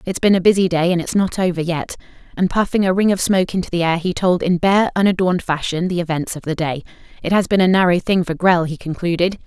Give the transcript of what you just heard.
It's been a busy day and it's not over yet. And puffing a ring of smoke into the air, he told in bare, unadorned fashion the events of the day. It has been a narrow thing for Grell, he concluded.